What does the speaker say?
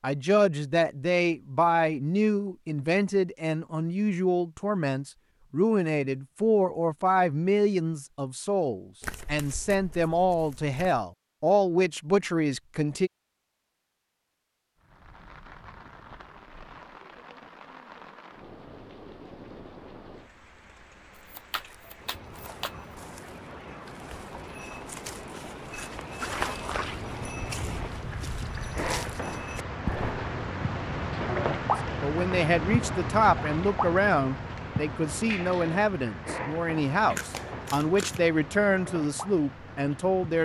I judge that they, by new, invented, and unusual torments, ruinated 4 or 5 millions of souls, and sent them all to hell, all which butcheries continue. But when they had reached the top and looked around, they could see no inhabitants, nor any house, on which they returned to the sloop and told their